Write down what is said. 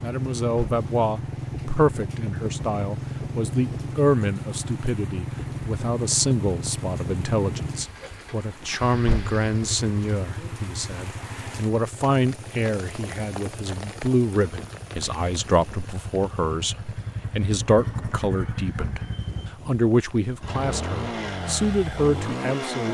Mademoiselle Vaubois, perfect in her style, was the ermine of stupidity, without a single spot of intelligence. What a charming grand seigneur, he said, and what a fine air he had with his blue ribbon. His eyes dropped before hers, and his dark color deepened, under which we have classed her, suited her to absolute